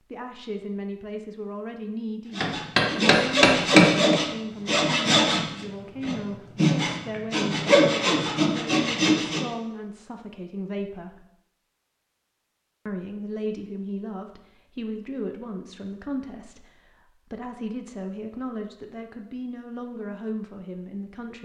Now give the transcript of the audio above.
The ashes in many places were already knee-deep. Came from the volcano, forced their way into strong and suffocating vapour. Marrying the lady whom he loved, he withdrew at once from the contest, but as he did so he acknowledged that there could be no longer a home for him in the country